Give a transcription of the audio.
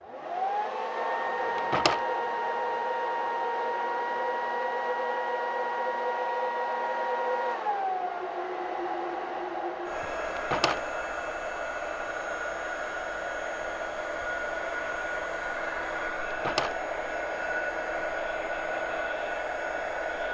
(no speech)